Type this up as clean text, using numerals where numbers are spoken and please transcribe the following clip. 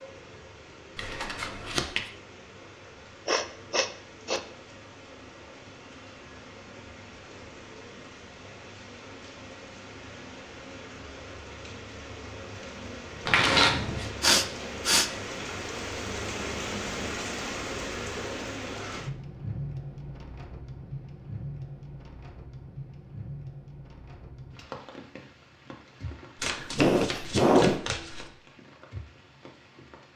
(no speech)